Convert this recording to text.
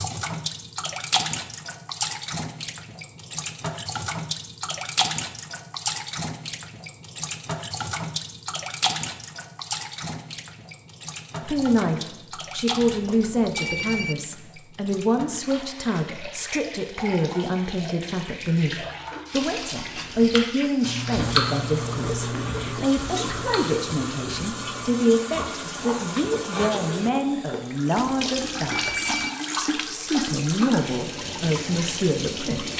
Dropping the knife, she caught a loose edge of the canvas, and with one swift tug, stripped it clear of the unpainted fabric beneath. The waiter, overhearing shreds of their discourse, made a private notation to the effect that these were men of large affairs. Supernormal, as Monsieur le Prince